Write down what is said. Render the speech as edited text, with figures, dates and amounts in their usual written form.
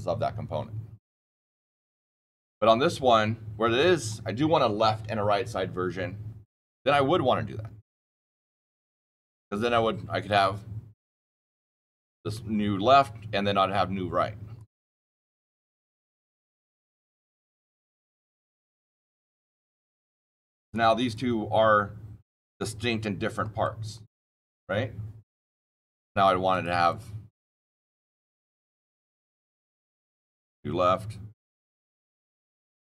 of that component. But on this one, where it is, I do want a left and a right side version, then I would want to do that. Because then I could have this new left and then I'd have new right. Now these two are distinct and different parts, right? Now I wanted to have new left